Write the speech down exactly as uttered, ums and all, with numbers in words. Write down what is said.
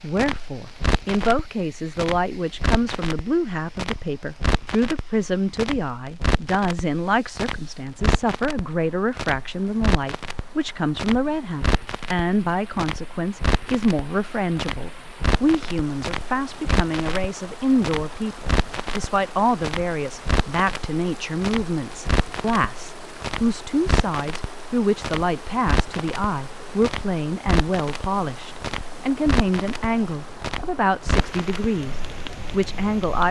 Wherefore, in both cases the light which comes from the blue half of the paper through the prism to the eye does, in like circumstances, suffer a greater refraction than the light which comes from the red half, and, by consequence, is more refrangible. We humans are fast becoming a race of indoor people, despite all the various back-to-nature movements. Glass, whose two sides through which the light passed to the eye were plain and well polished, and contained an angle of about sixty degrees, which angle I